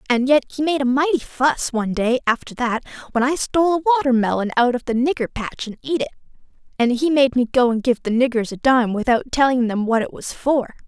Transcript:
And yet he made a mighty fuss one day after that when I stole a watermelon out of the nigger patch and ate it. And he made me go and give the niggers a dime without telling them what it was for.